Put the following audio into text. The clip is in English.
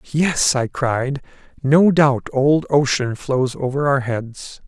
"Yes," I cried. "No doubt old ocean flows over our heads."